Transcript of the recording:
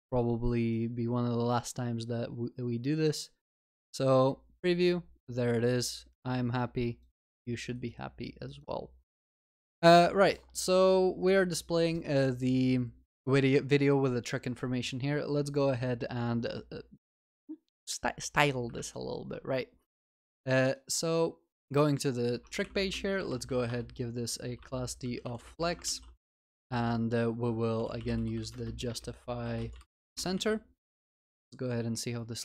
probably be one of the last times that we do this. So preview, there it is. I'm happy. You should be happy as well. Right, so we are displaying the video with the trick information here. Let's go ahead and style this a little bit, right? So going to the trick page here, let's go ahead, give this a class D of flex, and we will again use the justify center. Let's go ahead and see how this